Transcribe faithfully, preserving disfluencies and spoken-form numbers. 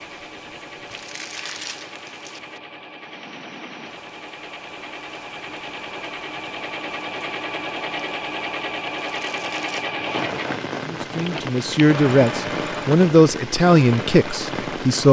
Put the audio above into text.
To Monsieur de Retz, one of those Italian kicks he saw